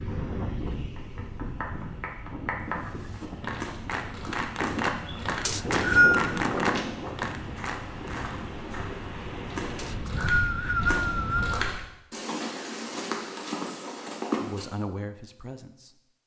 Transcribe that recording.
Was unaware of his presence.